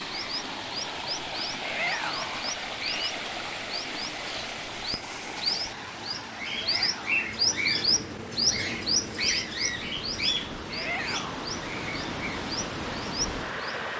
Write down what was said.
(no speech)